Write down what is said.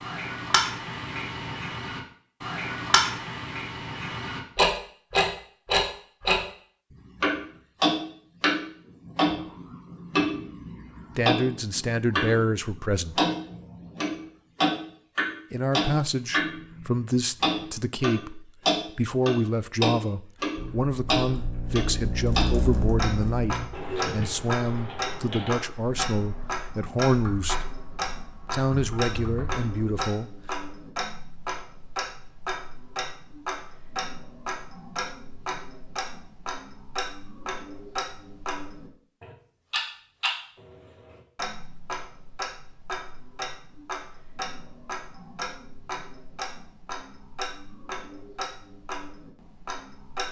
Standards and standard bearers were present. In our passage from this to the Cape, before we left Java, one of the convicts had jumped overboard in the night and swam to the Dutch arsenal at Hoornroost. The town is regular and beautiful.